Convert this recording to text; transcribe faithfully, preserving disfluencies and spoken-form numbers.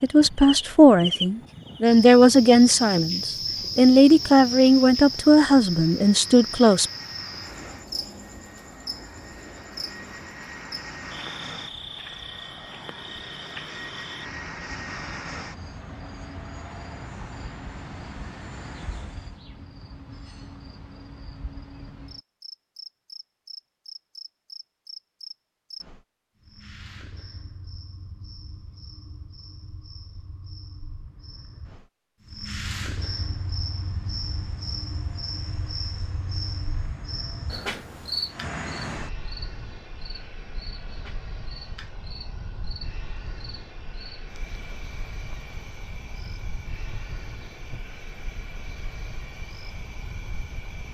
It was past four, I think. Then there was again silence. Then Lady Clavering went up to her husband and stood close.